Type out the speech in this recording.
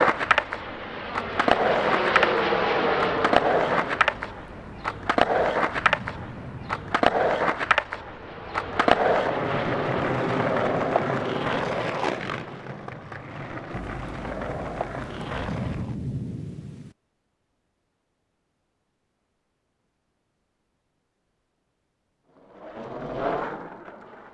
(no speech)